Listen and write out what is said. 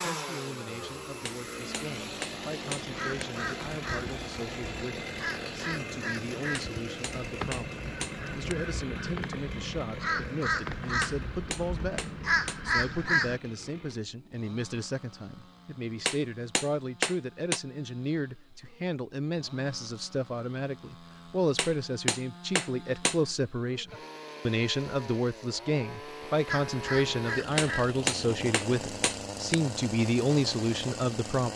increase the elimination of the worthless game by concentration of the iron particles associated with it seemed to be the only solution of the problem. Mr. Edison attempted to make a shot, but missed it, and instead put the balls back. So I put them back in the same position, and he missed it a second time. It may be stated as broadly true that Edison engineered to handle immense masses of stuff automatically, while his predecessors aimed chiefly at close separation. Elimination of the worthless game by concentration of the iron particles associated with it seemed to be the only solution of the problem.